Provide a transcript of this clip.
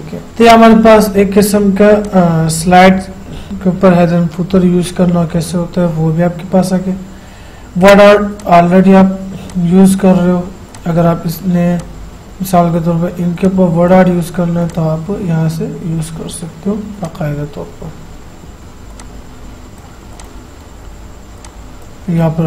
तो हमारे पास एक किस्म का स्लाइड के ऊपर हेडर एंड फुटर यूज करना कैसे होता है वो भी आपके पास आ गया। वर्ड आर्ट ऑलरेडी आप यूज कर रहे हो, अगर आप इसने मिसाल के तौर पर इनके ऊपर वर्ड आर्ट यूज करना है तो आप यहाँ से यूज कर सकते हो बाकायदा तौर पर। यहाँ पर